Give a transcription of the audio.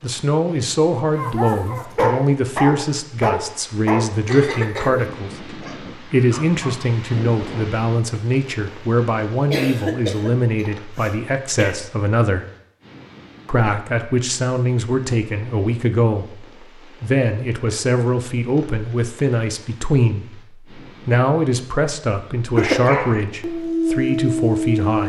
The snow is so hard blown that only the fiercest gusts raise the drifting particles. It is interesting to note the balance of nature whereby one evil is eliminated by the excess of another. Crack at which soundings were taken a week ago. Then it was several feet open with thin ice between. Now it is pressed up into a sharp ridge, 3 to 4 feet high.